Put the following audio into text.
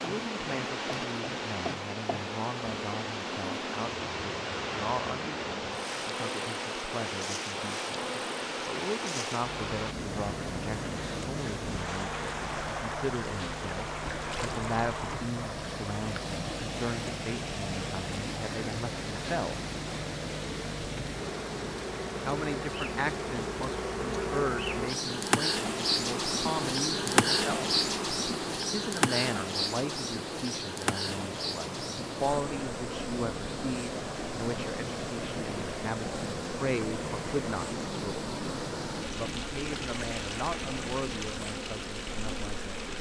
Losing plans of ending the man, having been drawn by God himself out of Scripture, are all unreasonable, because it is his pleasure that he do so. But religion does not forbid us to draw conjectures solely from nature, and consider in itself, that the matter of the beings that surround us, concerning the fate of mankind, have been left to themselves. How many different accidents must be inferred to make an acquaintance with the most common uses of itself? It is in a manner the life of your species that I know is life, the qualities which you have received, and which your education and your habits of praise or could not destroy, but behave in a manner not unworthy of my subject and of my